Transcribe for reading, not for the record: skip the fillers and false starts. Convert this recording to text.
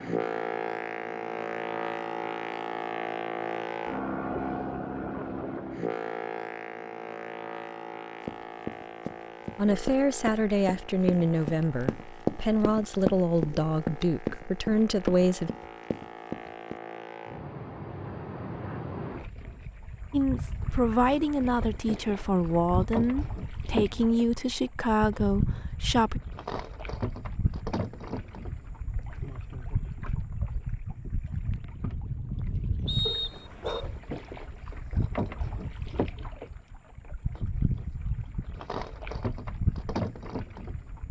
On a fair Saturday afternoon in November, Penrod's little old dog Duke returned to the ways of providing another teacher for Walden, taking you to Chicago, shopping.